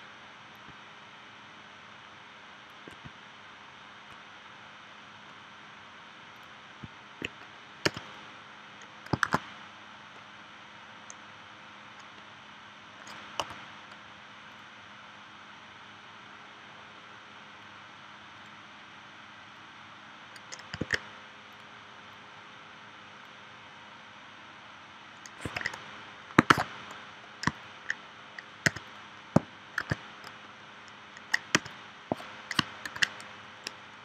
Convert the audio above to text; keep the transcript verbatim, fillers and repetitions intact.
(no speech)